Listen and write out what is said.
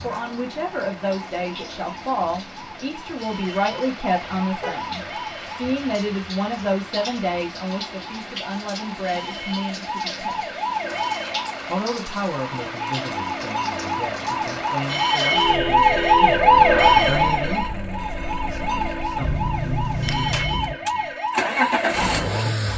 For on whichever of those days it shall fall, Easter will be rightly kept on the same, seeing that it is one of those 7 days on which the Feast of Unleavened Bread is commanded to be kept. Although the power of making visibly the names of the dead has been claimed throughout the years by people, there may at any time be some